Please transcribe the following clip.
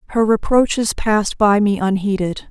Her reproaches passed by me unheeded.